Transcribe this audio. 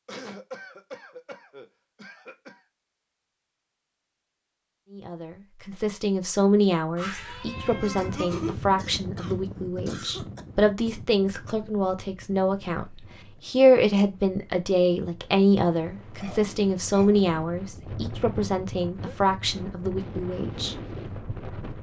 Any other, consisting of so many hours, each representing a fraction of the weekly wage. But of these things Clerkenwell takes no account. Here it had been a day like any other, consisting of so many hours, each representing a fraction of the weekly wage.